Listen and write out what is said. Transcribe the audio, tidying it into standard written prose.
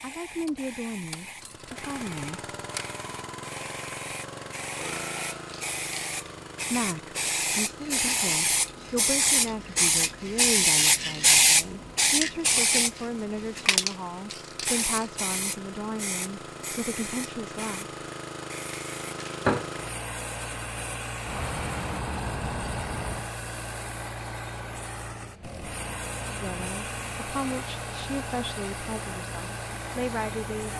Apartment dia 2 nih, sekali nih. Mac, consider double. You'll break your neck if you go clearing down the stairs that way. Beatrice listened for a minute or two in the hall, then passed on to the drawing room with a contemptuous laugh. Yellow, upon which she especially prided herself, lay raggedly